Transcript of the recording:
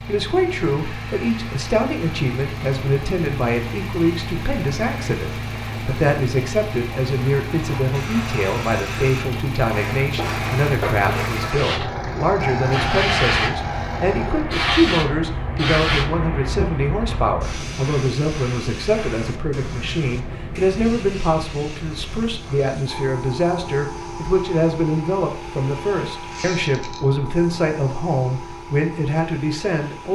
It is quite true that each astounding achievement has been attended by an equally stupendous accident, but that is accepted as a mere incidental detail by the faithful Teutonic nation. Another craft was built, larger than its predecessors, and equipped with 2 motors developing 170 horsepower. Although the Zeppelin was accepted as a perfect machine, it has never been possible to disperse the atmosphere of disaster with which it has been enveloped from the first. The airship was within sight of home when it had to descend